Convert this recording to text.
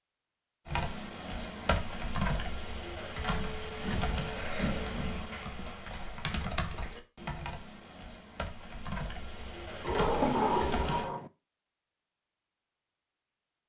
(no speech)